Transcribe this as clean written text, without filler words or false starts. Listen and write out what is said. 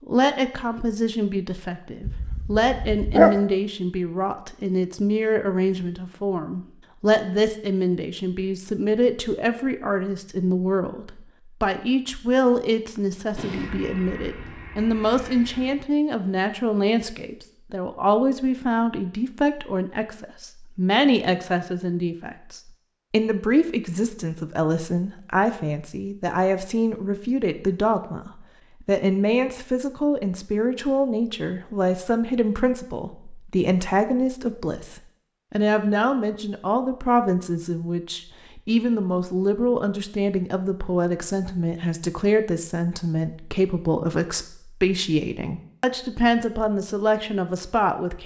Let a composition be defective. Let an emendation be wrought in its mere arrangement of form. Let this emendation be submitted to every artist in the world. By each will its necessity be admitted. In the most enchanting of natural landscapes, there will always be found a defect or an excess, many excesses and defects. In the brief existence of Ellison, I fancy that I have seen refuted the dogma that in man's physical and spiritual nature lies some hidden principle, the antagonist of bliss. And I have now mentioned all the provinces in which even the most liberal understanding of the poetic sentiment has declared this sentiment capable of expatiating. Much depends upon the selection of a spot with